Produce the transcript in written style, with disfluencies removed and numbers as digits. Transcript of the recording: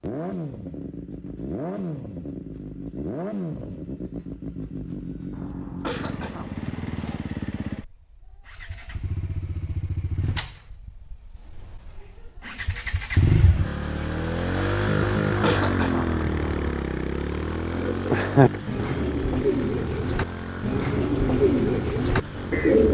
(no speech)